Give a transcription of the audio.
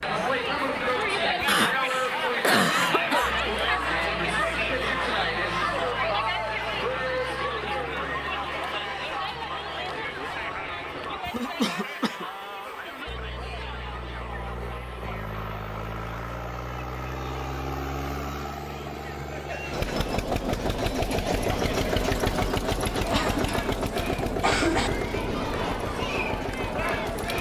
(no speech)